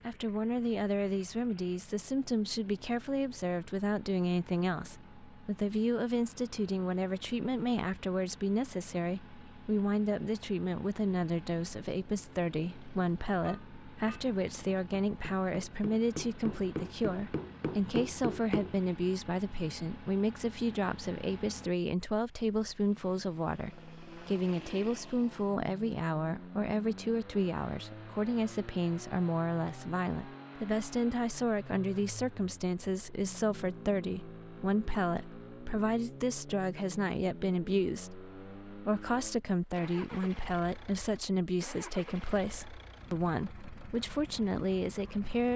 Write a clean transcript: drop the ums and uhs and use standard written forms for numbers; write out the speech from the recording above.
After one or the other of these remedies, the symptoms should be carefully observed without doing anything else, with a view of instituting whatever treatment may afterwards be necessary. We wind up the treatment with another dose of Apis 30, 1 pellet, after which the organic power is permitted to complete the cure. In case sulfur had been abused by the patient, we mix a few drops of Apis 3 in 12 tablespoonfuls of water, giving a tablespoonful every hour or every 2 or 3 hours, according as the pains are more or less violent. The best antisoric under these circumstances is sulfur 30, 1 pellet, provided this drug has not yet been abused, or causticum 30, 1 pellet, if such an abuse has taken place. 1, which fortunately is a comparatively